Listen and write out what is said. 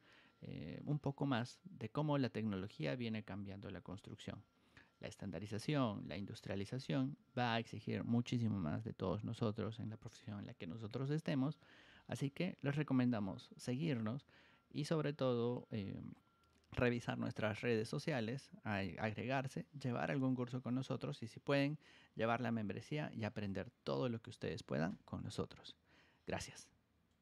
un poco más de cómo la tecnología viene cambiando la construcción. La estandarización, la industrialización va a exigir muchísimo más de todos nosotros en la profesión en la que nosotros estemos, así que les recomendamos seguirnos y sobre todo revisar nuestras redes sociales, agregarse, llevar algún curso con nosotros y si pueden, llevar la membresía y aprender todo lo que ustedes puedan con nosotros. Gracias.